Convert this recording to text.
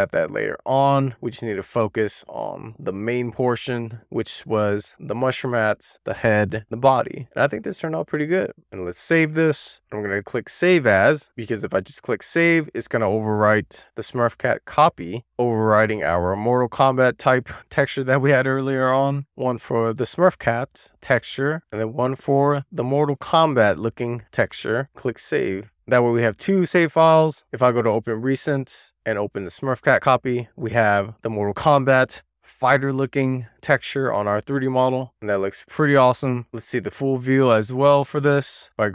at that later on. We just need to focus on the main portion, which was the mushroom hats, the head, the body. And I think this turned out pretty good. And let's save this. I'm going to click save as, because if I just click save, it's going to overwrite the SmurfCat copy, overriding our Mortal Kombat type texture that we had earlier on. One for the SmurfCat texture, and then one for the Mortal Kombat looking texture. Click save. That way we have two save files. If I go to open recent and open the SmurfCat copy, we have the Mortal Kombat fighter looking texture on our 3D model, and that looks pretty awesome. Let's see the full view as well for this. If I